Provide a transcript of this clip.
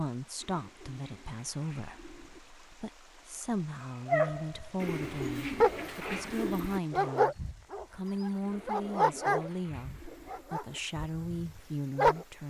once stopped to let it pass over. But somehow, when he went forward again, it was still behind him, coming mournfully and slowly up, like a shadowy funeral train.